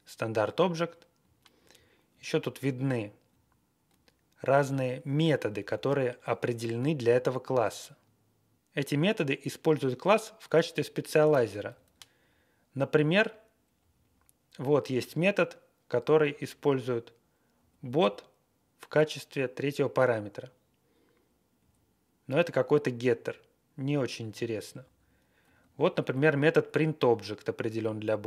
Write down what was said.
стандарт Object. Еще тут видны разные методы, которые определены для этого класса. Эти методы используют класс в качестве специалайзера. Например, вот есть метод, который использует bot в качестве третьего параметра. Но это какой-то getter. Не очень интересно. Вот, например, метод printObject определен для бота.